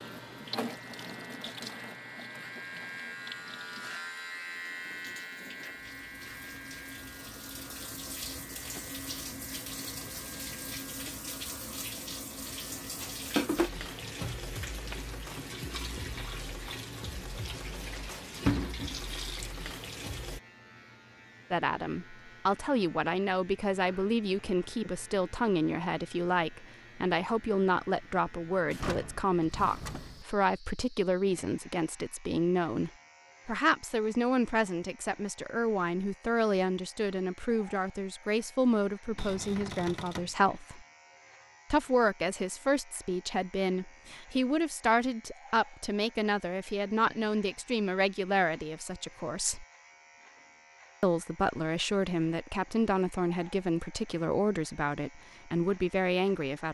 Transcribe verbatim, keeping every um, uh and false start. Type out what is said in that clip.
Said Adam. I'll tell you what I know, because I believe you can keep a still tongue in your head if you like, and I hope you'll not let drop a word till it's common talk, for I've particular reasons against its being known. Perhaps there was no one present except Mister Irwine who thoroughly understood and approved Arthur's graceful mode of proposing his grandfather's health. Tough work as his first speech had been, he would have started up to make another if he had not known the extreme irregularity of such a course. The butler assured him that Captain Donnithorne had given particular orders about it, and would be very angry if at